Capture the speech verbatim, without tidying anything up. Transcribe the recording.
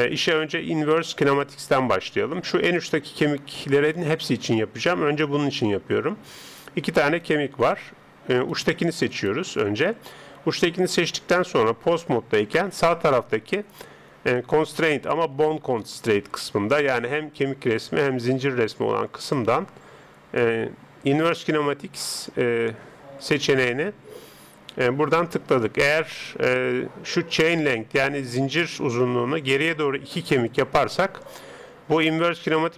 İşe önce inverse kinematics'ten başlayalım. Şu en üstteki kemiklerin hepsi için yapacağım. Önce bunun için yapıyorum. İki tane kemik var. Uçtakini seçiyoruz önce. Uçtakini seçtikten sonra post moddayken sağ taraftaki constraint ama bone constraint kısmında, yani hem kemik resmi hem zincir resmi olan kısımdan inverse kinematics seçeneğini buradan tıkladık. Eğer şu chain length, yani zincir uzunluğunu geriye doğru iki kemik yaparsak bu inverse kinematics